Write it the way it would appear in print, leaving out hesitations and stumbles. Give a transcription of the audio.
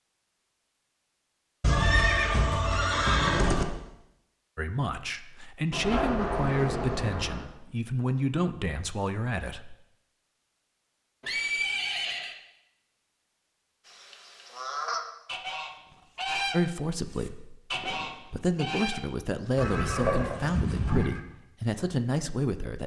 very much, and shaving requires attention, even when you don't dance while you're at it. Very forcibly. But then the worst of it was that Layla was so confoundedly pretty, and had such a nice way with her that